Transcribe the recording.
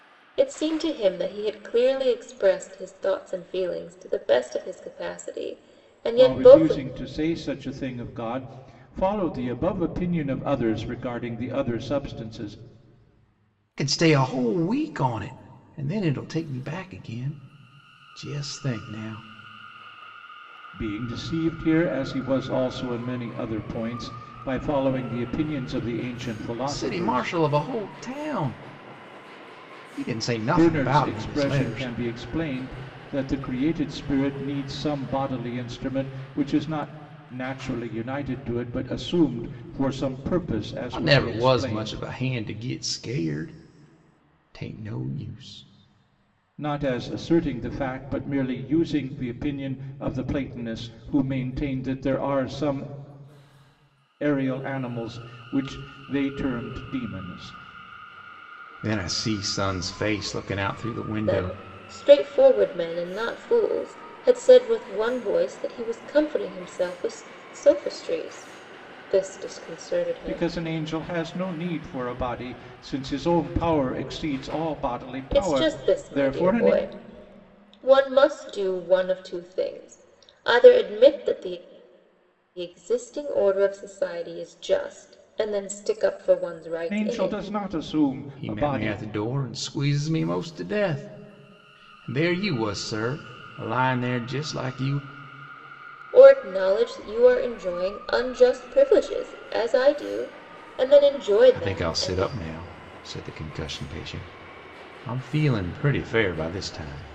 It seemed to him that he had clearly expressed his thoughts and feelings to the best of his capacity, and yet while refusing to say such a thing of God, followed the above opinion of others regarding the other substances. I could stay a whole week on it, and then it'll take me back again. Just think now. Being deceived here, as he was also in many other points, by following the opinions of the ancient philosophers. City marshal of a whole town. He didn't say nothing about it in his letters. Expression can be explained that the created spirit needs some bodily instrument which is not naturally united to it, but assumed for some purpose, as I never was much of a hand to get scared. Tain't no use. Not as asserting the fact, but merely using the opinion of the Platonists, who maintained that there are some aerial animals which they termed demons. Then I see Son's face looking out through the window. Straightforward men, and not fools, had said with one voice that he was comforting himself with sophistries. This disconcerted him. Because an angel has no need for a body, since his own power exceeds all bodily power. It's just this, my dear boy. One must do one of two things. Either admit that the existing order of society is just, and then stick up for one's rights. An angel does not assume a body. He met me at the door and squeezes me most to death. And there you was, sir, lying there just like you. Or acknowledge that you are enjoying unjust privileges, as I do, and then enjoy them. I think I'll sit up now, said the concussion patient. I'm feeling pretty fair by this time.